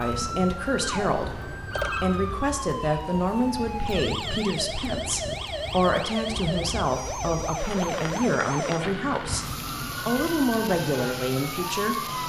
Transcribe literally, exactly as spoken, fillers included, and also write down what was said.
and cursed Harold, and requested that the Normans would pay Peter's pence, or a tax to himself of a penny a year on every house, a little more regularly in future,